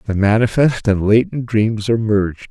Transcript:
The manifest and latent dreams are merged.